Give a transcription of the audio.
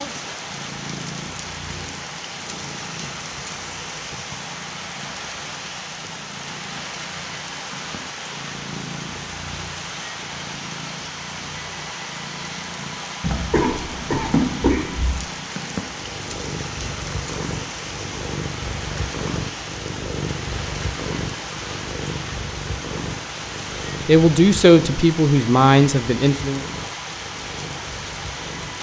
They will do so to people whose minds have been influenced